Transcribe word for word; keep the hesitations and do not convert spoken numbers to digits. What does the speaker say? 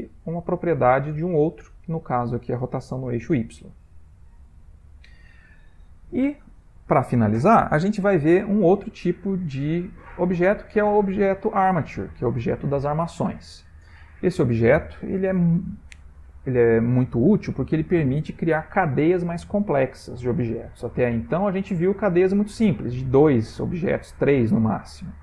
uma propriedade de um outro, que no caso aqui é a rotação no eixo Y. E, para finalizar, a gente vai ver um outro tipo de objeto, que é o objeto armature, que é o objeto das armações. Esse objeto ele é, ele é muito útil porque ele permite criar cadeias mais complexas de objetos. Até então a gente viu cadeias muito simples, de dois objetos, três no máximo.